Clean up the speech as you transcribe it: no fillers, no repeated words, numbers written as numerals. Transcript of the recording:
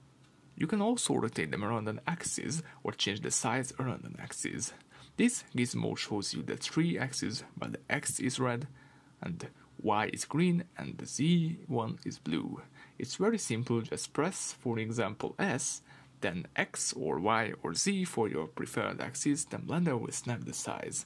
You can also rotate them around an axis or change the size around an axis. This gizmo shows you the 3 axes, but the X is red, and Y is green, and the Z one is blue. It's very simple, just press, for example, S, then X or Y or Z for your preferred axis, then Blender will snap the size.